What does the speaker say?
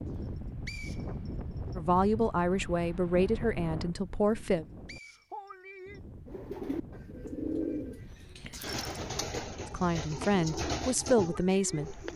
Her voluble Irish way berated her aunt until poor Pip client and friend was filled with amazement.